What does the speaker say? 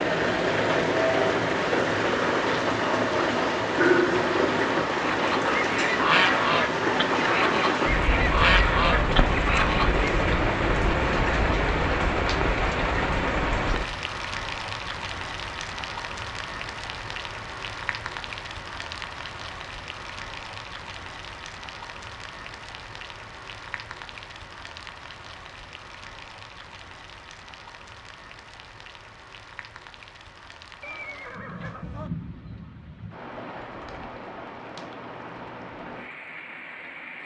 (no speech)